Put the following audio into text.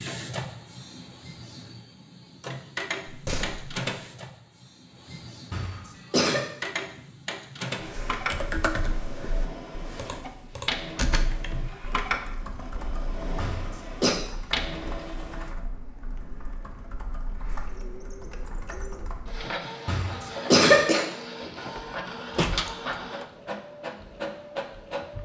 (no speech)